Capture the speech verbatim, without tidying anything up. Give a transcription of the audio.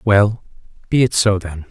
Well, be it so then.